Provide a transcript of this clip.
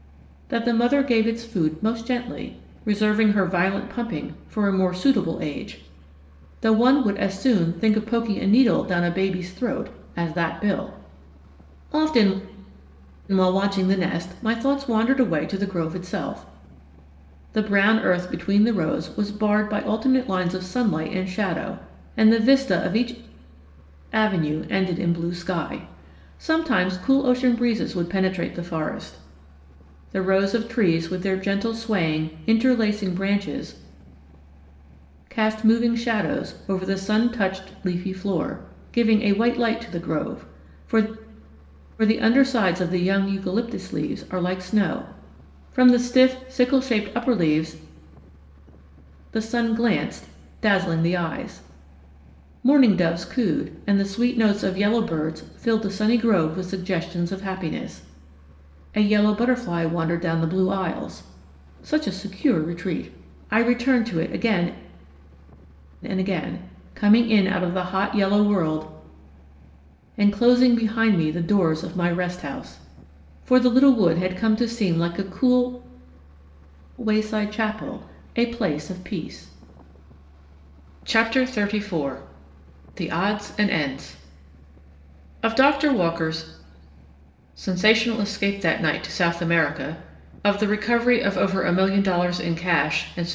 that the mother gave its food most gently, reserving her violent pumping for a more suitable age, though one would as soon think of poking a needle down a baby's throat as that bill. Often, while watching the nest, my thoughts wandered away to the grove itself. The brown earth between the rows was barred by alternate lines of sunlight and shadow, and the vista of each avenue ended in blue sky. Sometimes cool ocean breezes would penetrate the forest. The rows of trees, with their gentle swaying, interlacing branches, cast moving shadows over the sun-touched leafy floor, giving a white light to the grove, for the undersides of the young eucalyptus leaves are like snow. From the stiff, sickle-shaped upper leaves, the sun glanced, dazzling the eyes. Morning doves cooed, and the sweet notes of yellowbirds filled the sunny grove with suggestions of happiness. A yellow butterfly wandered down the blue aisles. Such a secure retreat. I returned to it again and again, coming in out of the hot yellow world and closing behind me the doors of my rest house. For the little wood had come to seem like a cool wayside chapel, a place of peace. Chapter 34. The Odds and Ends. Of Dr. Walker's sensational escape that night to South America, of the recovery of over $1 million in cash and